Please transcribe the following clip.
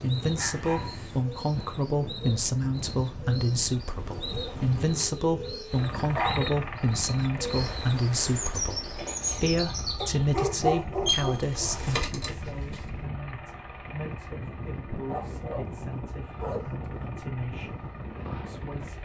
Invincible, unconquerable, insurmountable, and insuperable. Invincible, unconquerable, insurmountable, and insuperable. Fear, timidity, cowardice, impulsivity, motive, impulse, incentive, and patination. Persuasive,